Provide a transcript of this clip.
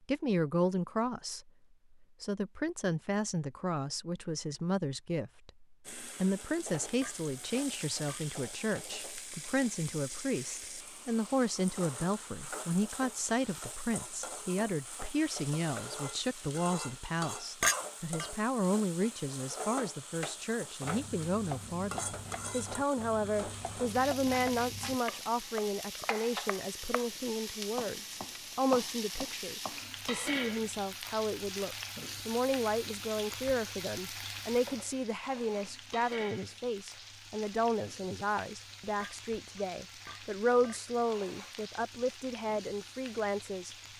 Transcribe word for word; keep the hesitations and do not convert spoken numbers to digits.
Give me your golden cross." So the prince unfastened the cross, which was his mother's gift. And the princess hastily changed herself into a church, the prince into a priest, and the horse into a belfry. When he caught sight of the prince, he uttered piercing yells which shook the walls of the palace. But his power only reaches as far as the first church, and he can go no farther. His tone, however, was that of a man not so much offering an explanation as putting a thing into words, almost into pictures, to see himself how it would look. The morning light was growing clearer for them, and they could see the heaviness gathering in his face and the dullness in his eyes. Back street today, but rode slowly, with uplifted head and free glances,